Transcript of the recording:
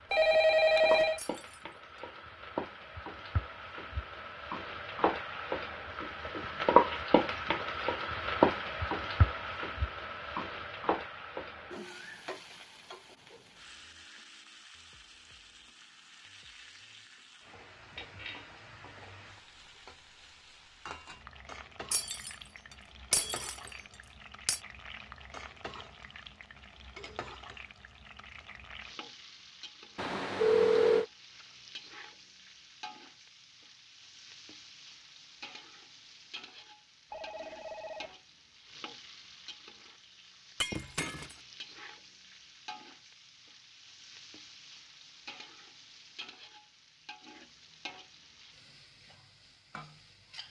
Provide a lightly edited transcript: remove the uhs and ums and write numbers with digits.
(no speech)